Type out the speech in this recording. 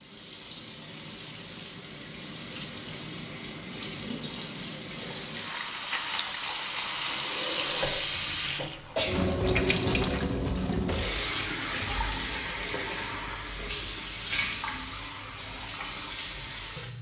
(no speech)